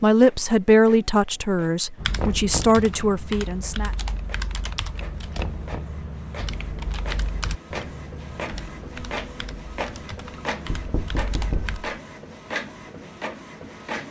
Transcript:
My lips had barely touched hers when she started to her feet and snatched.